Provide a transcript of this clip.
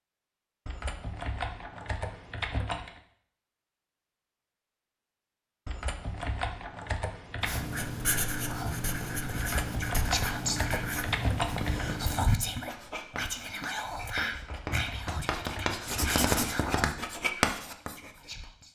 (no speech)